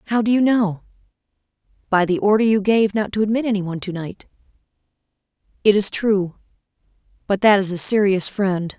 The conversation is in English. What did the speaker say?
How do you know? By the order you gave not to admit anyone tonight. It is true, but that is a serious friend.